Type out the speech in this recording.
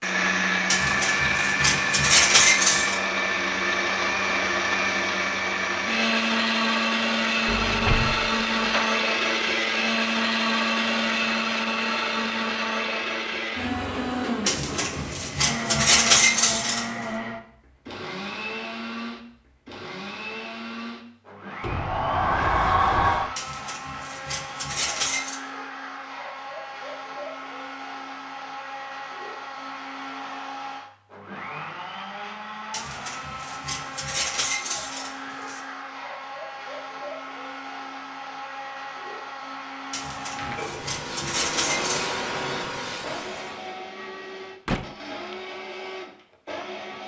(no speech)